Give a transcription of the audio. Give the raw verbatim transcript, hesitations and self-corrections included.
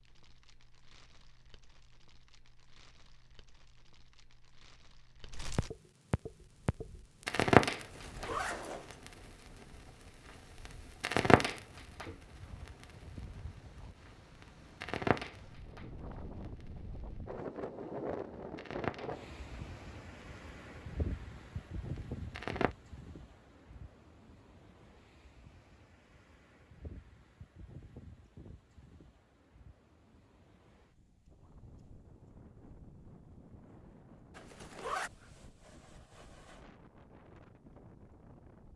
(no speech)